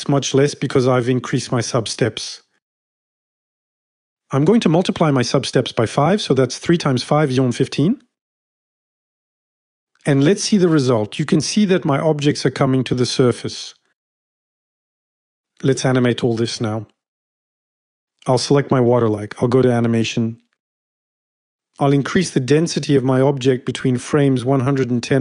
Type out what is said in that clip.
much less because I've increased my sub-steps. I'm going to multiply my sub-steps by 5, so that's 3 times 5 is 15. And let's see the result. You can see that my objects are coming to the surface. Let's animate all this now. I'll select my water-like. I'll go to animation. I'll increase the density of my object between frames 110